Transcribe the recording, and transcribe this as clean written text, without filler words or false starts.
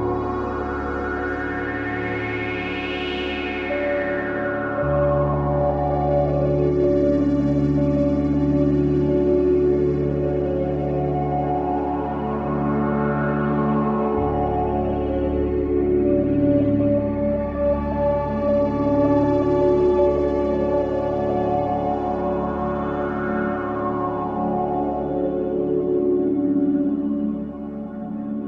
(no speech)